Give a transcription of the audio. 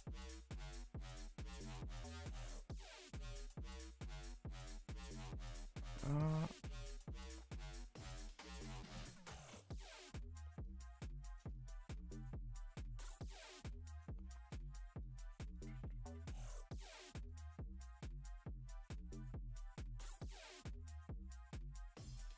(no speech)